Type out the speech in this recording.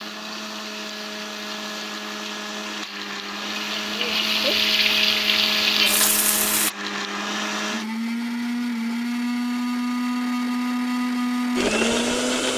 (no speech)